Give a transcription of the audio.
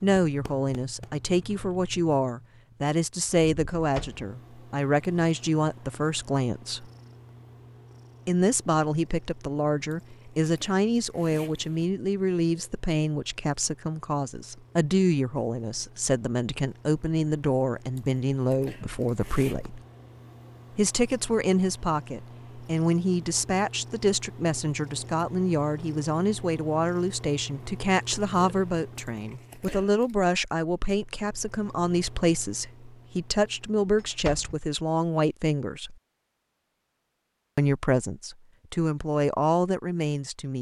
No, Your Holiness, I take you for what you are, that is to say, the coadjutor. I recognized you at the first glance. In this bottle, he picked up the larger, is a Chinese oil which immediately relieves the pain which capsicum causes. Adieu, Your Holiness, said the mendicant, opening the door and bending low before the prelate. His tickets were in his pocket, and when he dispatched the district messenger to Scotland Yard, he was on his way to Waterloo Station to catch the Havre boat train. With a little brush I will paint capsicum on these places. He touched Milburgh's chest with his long white fingers. In your presence, to employ all that remains to me